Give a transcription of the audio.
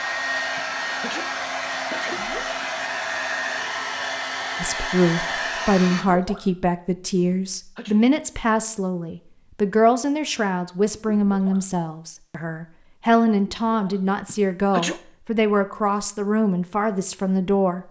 As Prue, fighting hard to keep back the tears. The minutes passed slowly, the girls in their shrouds whispering among themselves. Helen and Tom did not see her go, for they were across the room and farthest from the door.